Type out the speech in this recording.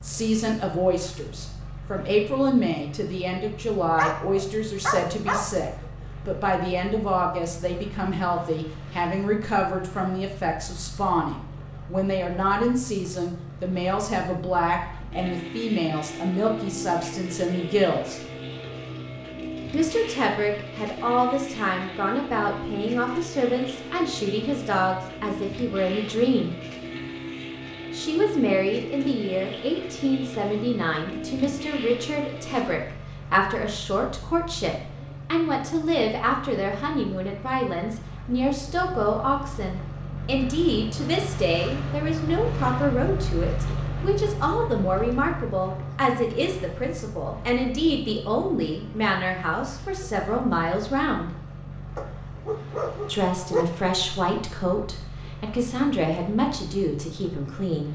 Season of oysters. From April and May to the end of July, oysters are said to be sick, but by the end of August they become healthy, having recovered from the effects of spawning. When they are not in season, the males have a black and the females a milky substance in the gills. Mr. Teverick had all this time gone about paying off the servants and shooting his dogs as if he were in a dream. She was married in the year 1879 to Mr. Richard Teverick after a short courtship, and went to live after their honeymoon at Rylands near Stoke-on-Oxon. Indeed, to this day there is no proper road to it, which is all the more remarkable, as it is the principal, and indeed the only, manor house for several miles round. Dressed in a fresh white coat, and Cassandra had much ado to keep him clean,